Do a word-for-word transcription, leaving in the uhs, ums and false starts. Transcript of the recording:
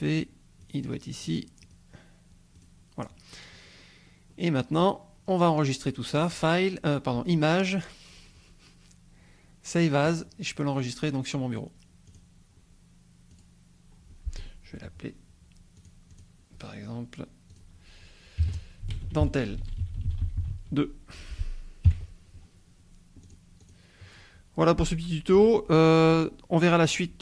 P, il doit être ici. Voilà. Et maintenant, on va enregistrer tout ça. File, euh, pardon, image, save as, et je peux l'enregistrer donc sur mon bureau. Je vais l'appeler, par exemple, dentelle deux. Voilà pour ce petit tuto. Euh, on verra la suite